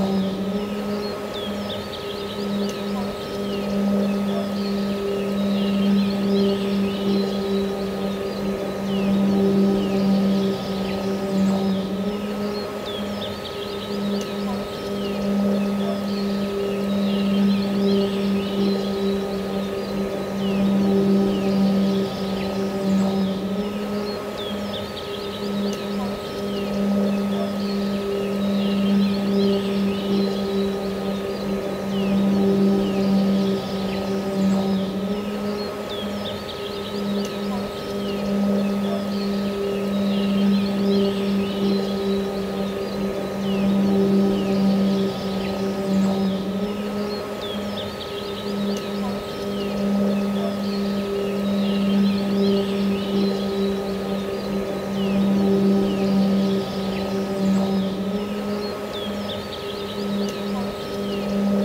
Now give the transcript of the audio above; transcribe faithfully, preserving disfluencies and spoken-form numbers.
(no speech)